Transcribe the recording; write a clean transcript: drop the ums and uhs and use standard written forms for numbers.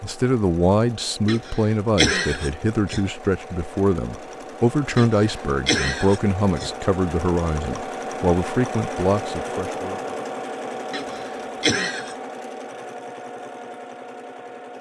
Instead of the wide, smooth plain of ice that had hitherto stretched before them, overturned icebergs and broken hummocks covered the horizon, while the frequent blocks of fresh water